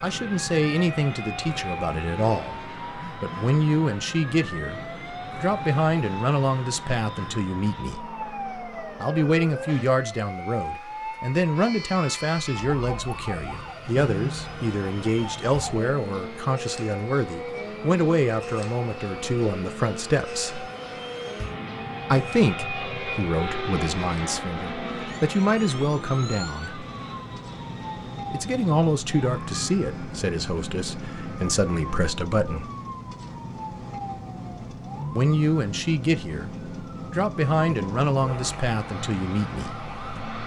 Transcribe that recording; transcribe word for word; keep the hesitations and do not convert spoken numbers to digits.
I shouldn't say anything to the teacher about it at all, but when you and she get here, drop behind and run along this path until you meet me. I'll be waiting a few yards down the road, and then run to town as fast as your legs will carry you. The others, either engaged elsewhere or consciously unworthy, went away after a moment or two on the front steps. I think, he wrote with his mind's finger, that you might as well come down. It's getting almost too dark to see it, said his hostess, and suddenly pressed a button. When you and she get here, drop behind and run along this path until you meet me.